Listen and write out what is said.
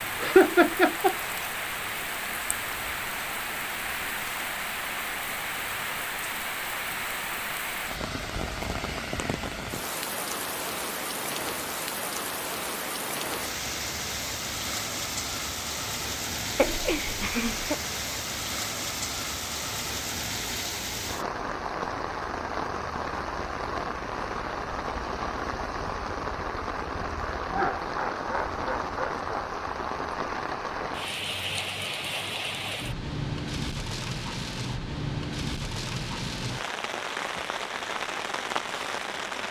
(no speech)